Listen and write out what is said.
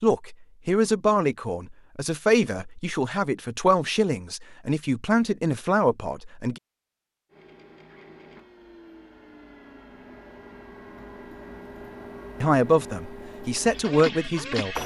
Look, here is a barleycorn. As a favour, you shall have it for 12 shillings, and if you plant it in a flower pot and high above them, he set to work with his bill.